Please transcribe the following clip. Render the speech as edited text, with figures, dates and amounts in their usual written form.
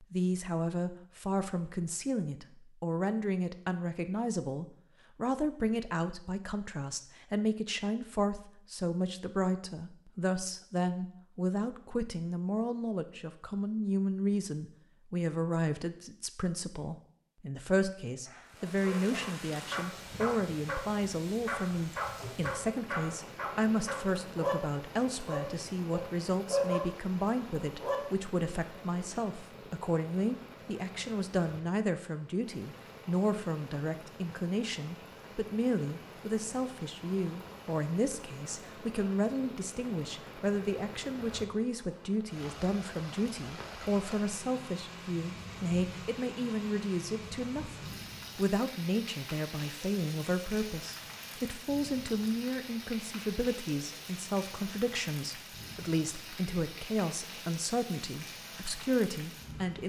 These, however, far from concealing it or rendering it unrecognizable, rather bring it out by contrast and make it shine forth so much the brighter. Thus, then, without quitting the moral knowledge of common human reason, we have arrived at its principle. In the first case, the very notion of the action already implies a law for me. In the second case, I must first look about elsewhere to see what results may be combined with it which would affect myself. Accordingly, the action was done neither from duty nor from direct inclination, but merely with a selfish view. Or in this case, we can readily distinguish whether the action which agrees with duty is done from duty or from a selfish view. Nay, it may even reduce it to nothing, without nature thereby failing of her purpose. It falls into mere inconceivabilities and self-contradictions, at least into a chaos, uncertainty, obscurity, and